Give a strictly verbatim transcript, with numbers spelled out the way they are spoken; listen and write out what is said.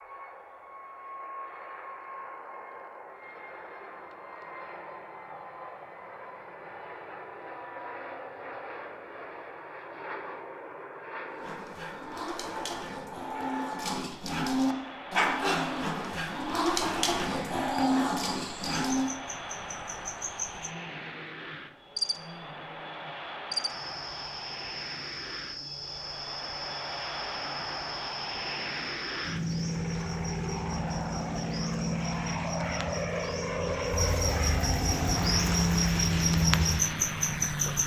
(no speech)